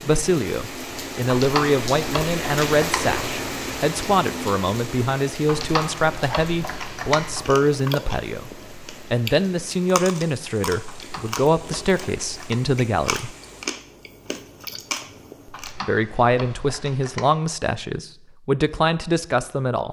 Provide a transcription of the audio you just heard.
Basilio, in a livery of white linen and a red sash, had squatted for a moment behind his heels to unstrap the heavy, blunt spurs in the patio, and then the Signor Administrator would go up the staircase into the gallery. Very quiet and twisting his long mustaches, would decline to discuss them at all.